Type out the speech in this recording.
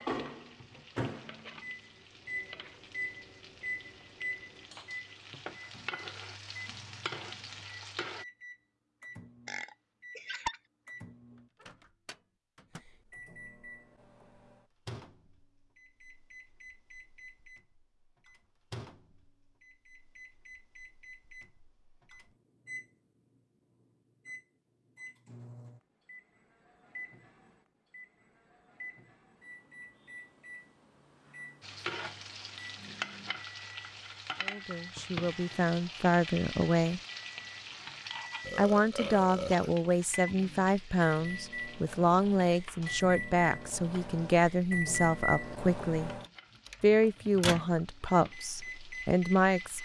She will be found farther away. I want a dog that will weigh 75 pounds, with long legs and short back so he can gather himself up quickly. Very few will hunt pups, and my